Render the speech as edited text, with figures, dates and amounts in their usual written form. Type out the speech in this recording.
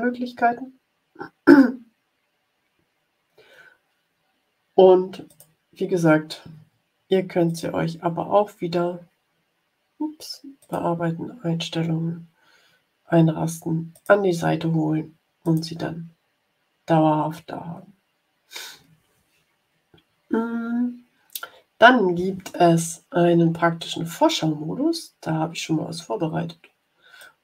Möglichkeiten. Und wie gesagt, ihr könnt sie euch aber auch wieder bearbeiten, Einstellungen, einrasten, an die Seite holen und sie dann dauerhaft da haben. Dann gibt es einen praktischen Vorschau-Modus. Da habe ich schon mal was vorbereitet.